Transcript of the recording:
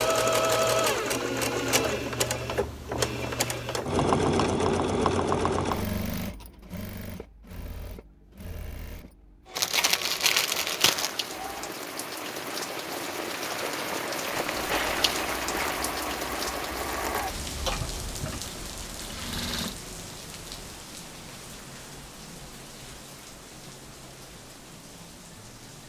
(no speech)